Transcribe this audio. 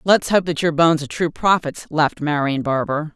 Let's hope that your bones of true prophets, laughed Marion Barber.